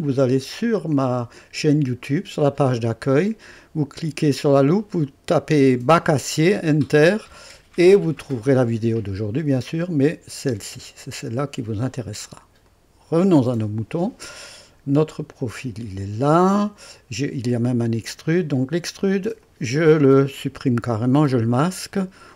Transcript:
Vous allez sur ma chaîne YouTube, sur la page d'accueil, vous cliquez sur la loupe, vous tapez bac acier, Enter, et vous trouverez la vidéo d'aujourd'hui, bien sûr, mais celle-ci, c'est celle-là qui vous intéressera. Revenons à nos moutons. Notre profil, il est là. Il y a même un extrude. Donc l'extrude, je le supprime carrément, je le masque.